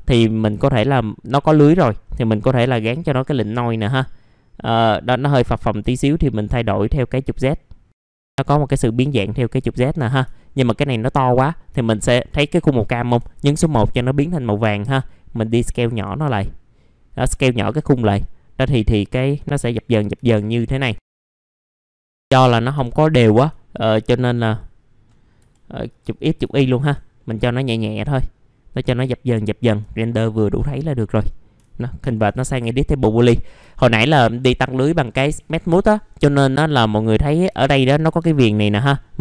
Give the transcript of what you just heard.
thì mình có thể là nó có lưới rồi thì mình có thể là gán cho nó cái lệnh noise nè ha. Đó, nó hơi phập phồng tí xíu thì mình thay đổi theo cái trục Z. Nó có một cái sự biến dạng theo cái trục Z nè ha. Nhưng mà cái này nó to quá thì mình sẽ thấy cái khung màu cam không? Nhấn số 1 cho nó biến thành màu vàng ha. Mình đi scale nhỏ nó lại. Đó, scale nhỏ cái khung lại. Đó thì cái nó sẽ dập dần như thế này. Do là nó không có đều quá cho nên là chụp F chụp Y luôn ha. Mình cho nó nhẹ nhẹ thôi. Nó cho nó dập dần, render vừa đủ thấy là được rồi. Nó convert nó sang editable poly. Hồi nãy là đi tăng lưới bằng cái smart mode á, cho nên nó là mọi người thấy ở đây đó nó có cái viền này nè ha.